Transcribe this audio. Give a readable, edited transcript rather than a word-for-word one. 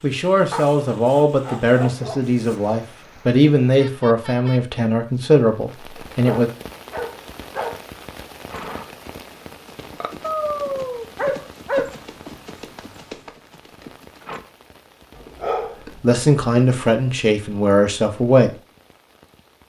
We show ourselves of all but the bare necessities of life, but even they for a family of 10 are considerable, and yet with less inclined to fret and chafe and wear ourselves away.